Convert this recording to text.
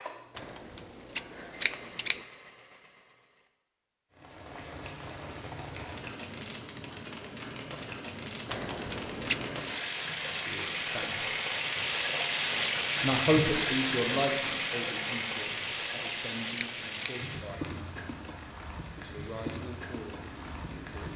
And I hope it is your life over Ezekiel that is Benji and his life, which will rise and fall.